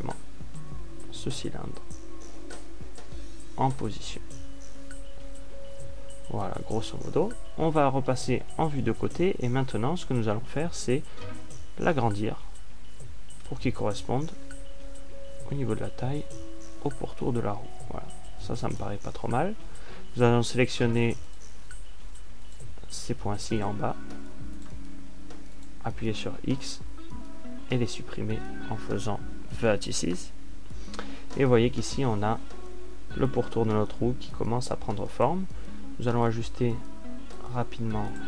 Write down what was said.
ce cylindre en position. Voilà, grosso modo. On va repasser en vue de côté et maintenant ce que nous allons faire, c'est l'agrandir pour qu'il corresponde au niveau de la taille au pourtour de la roue. Voilà, ça me paraît pas trop mal. Nous allons sélectionner ces points-ci en bas, appuyer sur X et les supprimer en faisant Vertices. Et vous voyez qu'ici on a le pourtour de notre roue qui commence à prendre forme. Nous allons ajuster rapidement